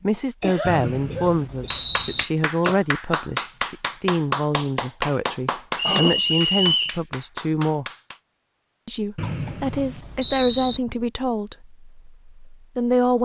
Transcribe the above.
Mrs. Dobell informs us that she has already published 16 volumes of poetry and that she intends to publish 2 more. That is, if there is anything to be told. Then they all